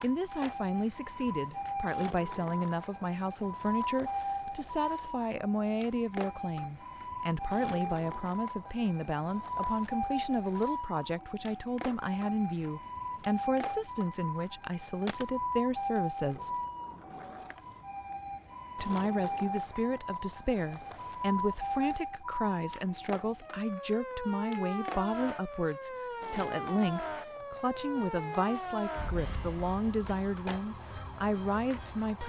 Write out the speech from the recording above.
In this I finally succeeded, partly by selling enough of my household furniture to satisfy a moiety of their claim, and partly by a promise of paying the balance upon completion of a little project which I told them I had in view, and for assistance in which I solicited their services. To my rescue the spirit of despair, and with frantic cries and struggles I jerked my way bodily upwards, till at length, clutching with a vice-like grip the long-desired ring, I writhed my